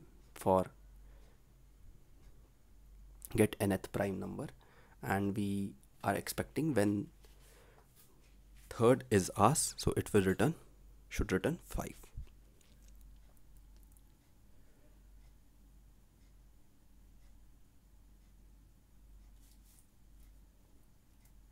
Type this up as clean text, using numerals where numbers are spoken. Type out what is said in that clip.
for get nth prime number, and we are expecting when third is asked, so it will should return 5.